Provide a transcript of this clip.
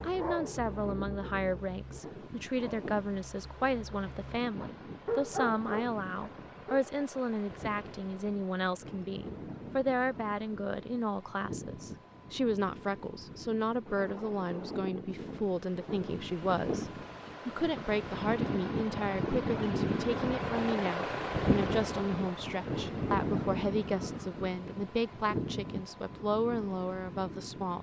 I have known several among the higher ranks who treated their governesses quite as one of the family, though some, I allow, are as insolent and exacting as any one else can be, for there are bad and good in all classes. She was not Freckles, so not a bird of the line was going to be fooled into thinking she was. You couldn't break the heart of me entire quicker than to be taking it from me now, when I'm just on the home stretch, flat before heavy gusts of wind, and the big black chicken swept lower and lower above the swamp.